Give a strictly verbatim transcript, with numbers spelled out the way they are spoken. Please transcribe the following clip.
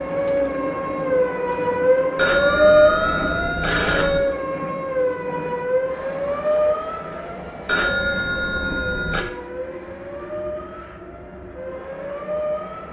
(no speech)